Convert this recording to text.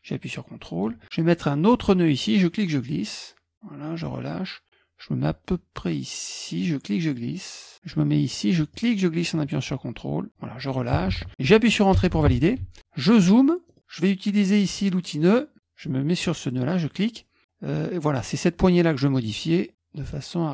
j'appuie sur CTRL, je vais mettre un autre nœud ici, je clique, je glisse, voilà, je relâche, je me mets à peu près ici, je clique, je glisse, je me mets ici, je clique, je glisse en appuyant sur CTRL, voilà, je relâche, j'appuie sur Entrée pour valider, je zoome, je vais utiliser ici l'outil nœud, je me mets sur ce nœud là, je clique, et voilà, c'est cette poignée là que je vais modifier, de façon à